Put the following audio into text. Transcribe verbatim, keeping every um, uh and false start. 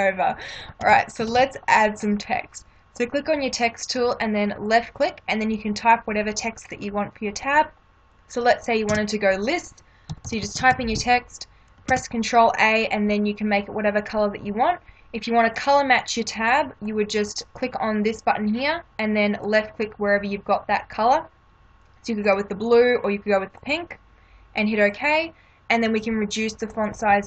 over. Alright, so let's add some text. So click on your text tool and then left click, and then you can type whatever text that you want for your tab. So let's say you wanted to go list, so you just type in your text, press control A, and then you can make it whatever color that you want. If you want to color match your tab, you would just click on this button here and then left click wherever you've got that color. So you could go with the blue or you could go with the pink and hit OK, and then we can reduce the font size